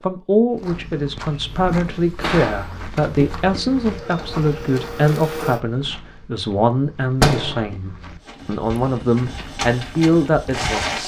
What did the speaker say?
from all which it is transparently clear that the essence of absolute good and of happiness is one and the same. On one of them, and feel that it was